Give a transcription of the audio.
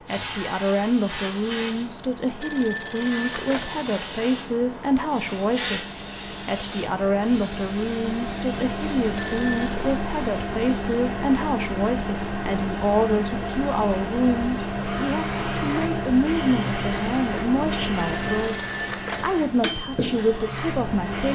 At the other end of the room stood a hideous group with haggard faces and harsh voices. At the other end of the room stood a hideous group with haggard faces and harsh voices. And in order to cure our wound, we have to make a movement of the hand and moisten our throat. I would not touch you with the tip of my finger.